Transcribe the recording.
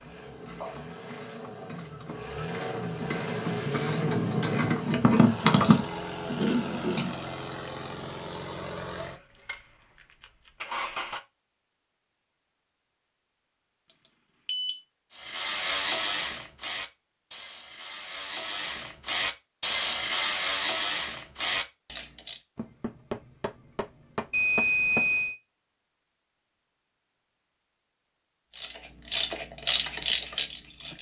(no speech)